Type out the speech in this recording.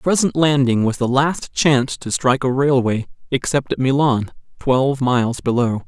Present landing was the last chance to strike a railway, except at Milan, 12 miles below.